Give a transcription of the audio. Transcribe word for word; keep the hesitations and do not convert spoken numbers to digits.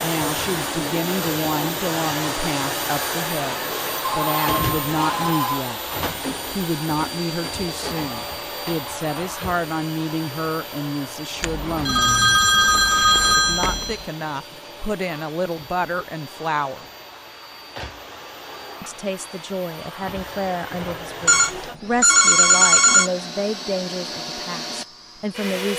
Now she was beginning to wander along the path up the hill, but Adam would not move yet. He would not meet her too soon. He had set his heart on meeting her in this assured loneliness. If not thick enough, put in a little butter and flour. To taste the joy of having Clara under his roof, rescued alike from those vague dangers of the past and from the recent